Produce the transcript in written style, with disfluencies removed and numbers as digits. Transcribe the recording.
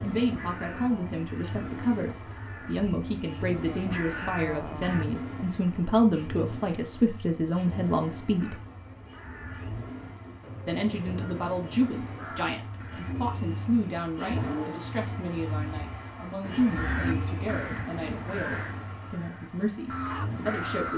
In vain Hawkeye called to him to respect the covers. The young Mohican braved the dangerous fire of his enemies, and soon compelled them to a flight as swift as his own headlong speed. Then entered into the battle Jubance, giant, and fought and slew downright, and distressed many of our knights, among whom was slain Sir Gareth, a knight of Wales, and at his mercy. Another shout